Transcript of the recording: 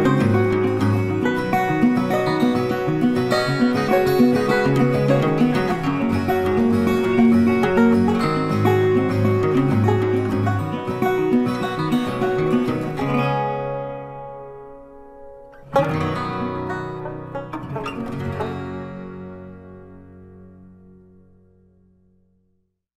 (no speech)